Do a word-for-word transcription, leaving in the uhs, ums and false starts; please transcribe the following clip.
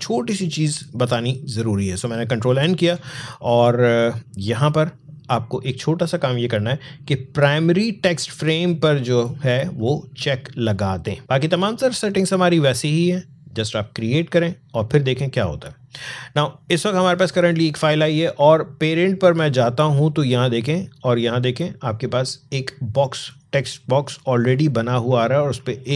छोटी सी चीज़ बतानी ज़रूरी है। सो मैंने कंट्रोल एन किया और यहाँ पर आपको एक छोटा सा काम ये करना है कि प्राइमरी टेक्स्ट फ्रेम पर जो है वो चेक लगा दें। बाकी तमाम सारी सेटिंग्स हमारी वैसी ही है, जस्ट आप क्रिएट करें और फिर देखें क्या होता है। नाउ इस वक्त हमारे पास करंटली एक फाइल आई है और पेरेंट पर मैं जाता हूँ तो यहाँ देखें और यहाँ देखें आपके पास एक बॉक्स टेक्स्ट बॉक्स ऑलरेडी बना हुआ आ रहा है और उस पर